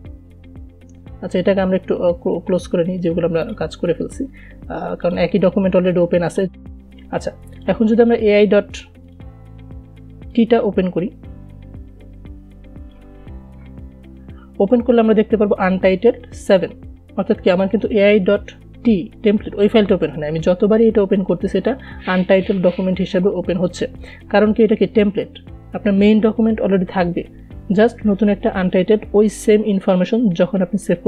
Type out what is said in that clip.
আচ্ছা, এটাকে আমরা একটু ক্লোজ করে নিই, যেগুলো আমরা কাজ করে ফেলছি, কারণ একই ডকুমেন্ট অলরেডি ওপেন আছে। আচ্ছা, এখন যদি আমরা ai.t-টা ওপেন করি, ওপেন করলে আমরা দেখতে পারবো আনটাইটেলড 7, অর্থাৎ কি আমার কিন্তু ai.t টেমপ্লেট ওই ফাইলটা ওপেন হয় না। আমি যতবারই এটা ওপেন করতেছি এটা আনটাইটেলড ডকুমেন্ট হিসেবে ওপেন হচ্ছে, কারণ কি এটা কি টেমপ্লেট, আপনার মেইন ডকুমেন্ট অলরেডি থাকবে, জাস্ট নতুন একটা আনটাইটেলড ওই সেম ইনফরমেশন যখন আপনি সেভ